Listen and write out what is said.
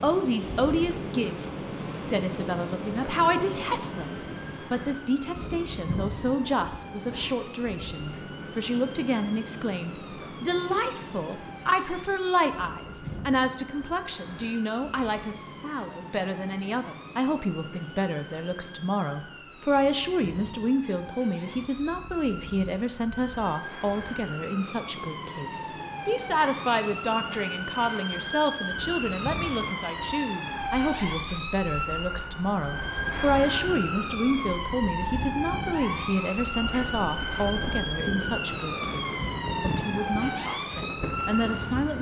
"Oh, these odious gigs," said Isabella, looking up. "How I detest them!" But this detestation, though so just, was of short duration, for she looked again and exclaimed, "Delightful! I prefer light eyes, and as to complexion, do you know, I like a sallow better than any other." "I hope you will think better of their looks tomorrow, for I assure you Mr. Wingfield told me that he did not believe he had ever sent us off altogether in such good case." "Be satisfied with doctoring and coddling yourself and the children, and let me look as I choose." "I hope you will think better of their looks tomorrow, for I assure you Mr. Wingfield told me that he did not believe he had ever sent us off altogether in such good case." But he would not talk then, and that a silent